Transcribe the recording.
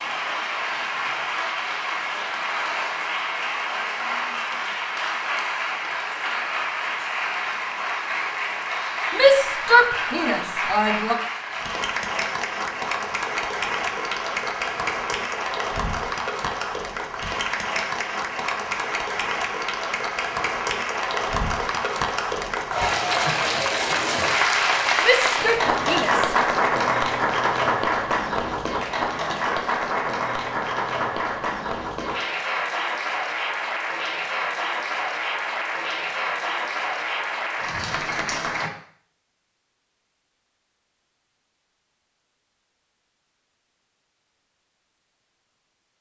Mr. Penis, I'd like... Mr. Penis.